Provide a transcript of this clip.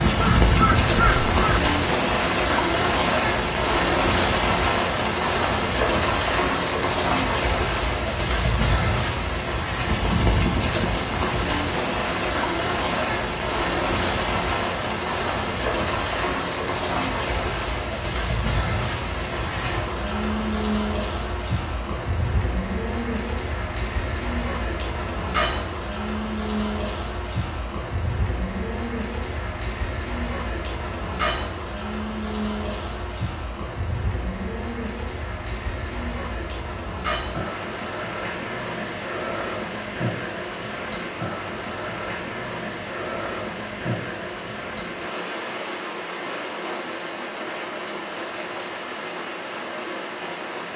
(no speech)